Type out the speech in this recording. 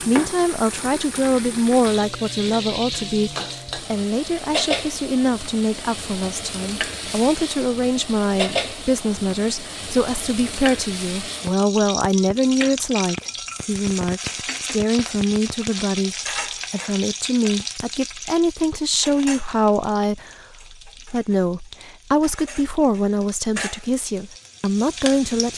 Meantime, I'll try to grow a bit more like what a lover ought to be, and later I shall kiss you enough to make up for lost time. I wanted to arrange my business matters so as to be fair to you. Well, I never knew it's like, he remarked, staring from me to the body, and from it to me. I'd give anything to show you how But no, I was good before when I was tempted to kiss you. I'm not going to let